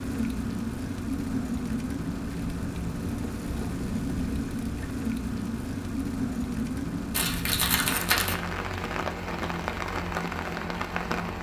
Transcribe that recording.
(no speech)